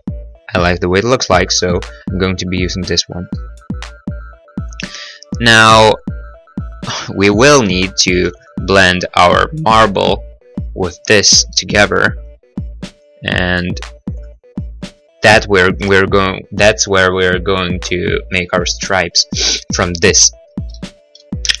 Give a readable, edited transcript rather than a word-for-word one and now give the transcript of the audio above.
I like the way it looks like, so I'm going to be using this one. Now we will need to blend our marble with this together, and that's where we're going to make our stripes from this.